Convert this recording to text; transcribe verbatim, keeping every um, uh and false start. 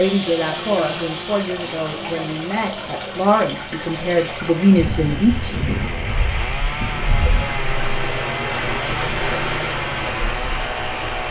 Lady de la Cour, whom four years ago when we met at Florence, you compared to the Venus de Medici.